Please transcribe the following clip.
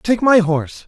Take my horse.